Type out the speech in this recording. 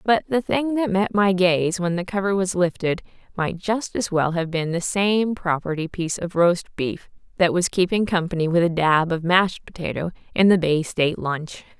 But the thing that met my gaze when the cover was lifted might just as well have been the same property piece of roast beef that was keeping company with a dab of mashed potato in the Bay State lunch.